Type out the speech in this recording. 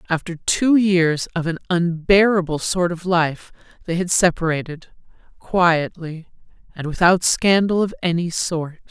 After 2 years of an unbearable sort of life, they had separated, quietly, and without scandal of any sort.